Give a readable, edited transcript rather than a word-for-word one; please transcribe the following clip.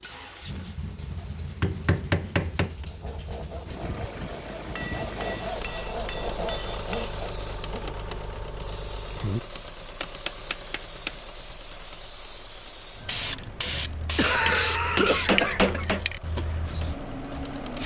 (no speech)